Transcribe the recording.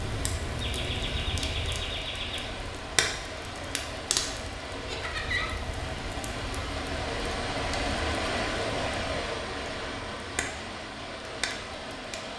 (no speech)